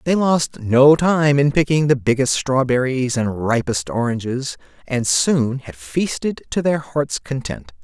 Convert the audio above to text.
They lost no time in picking the biggest strawberries and ripest oranges, and soon had feasted to their heart's content.